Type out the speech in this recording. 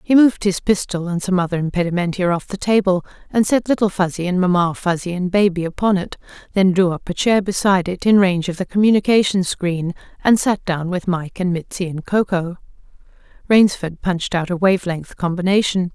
He moved his pistol and some other impedimenta off the table, and set Little Fuzzy and Mamma Fuzzy and Baby upon it, then drew up a chair beside it in range of the communication screen, and sat down with Mike and Mitzi and Coco. Rainsford punched out a wavelength combination.